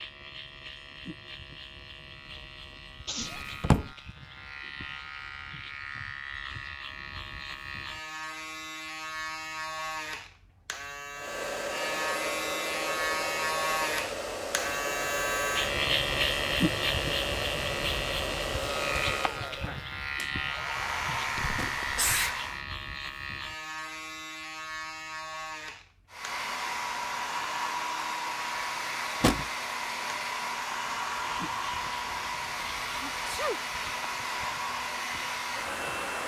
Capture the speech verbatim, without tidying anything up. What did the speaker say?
Phew.